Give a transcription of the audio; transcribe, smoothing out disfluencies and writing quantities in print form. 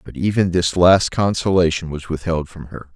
But even this last consolation was withheld from her.